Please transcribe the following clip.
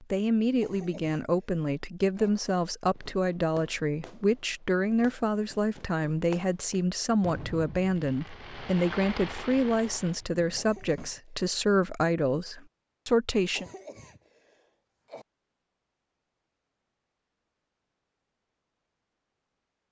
They immediately began openly to give themselves up to idolatry, which, during their father's lifetime, they had seemed somewhat to abandon, and they granted free license to their subjects to serve idols. Exhortation.